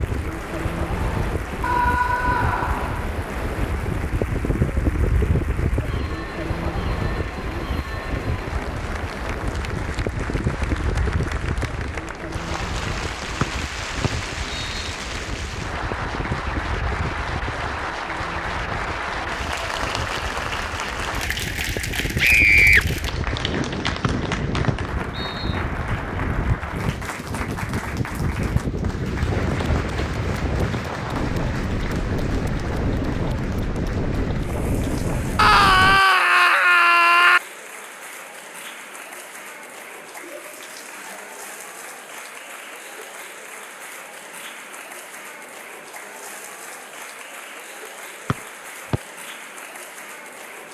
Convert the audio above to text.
(no speech)